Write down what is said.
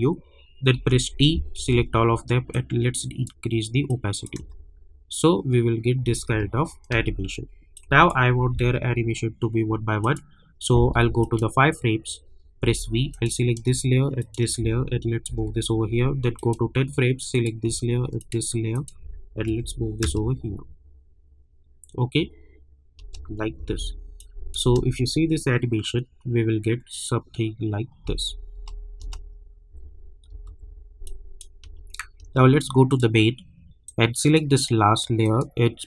then press T, select all of them, and let's increase the opacity. So we will get this kind of animation. Now I want their animation to be one by one, so I'll go to the 5 frames, press V, I'll select this layer, and let's move this over here. Then go to 10 frames, select this layer, and let's move this over here. Okay, like this. So if you see this animation, we will get something like this. Now let's go to the main and select this last layer and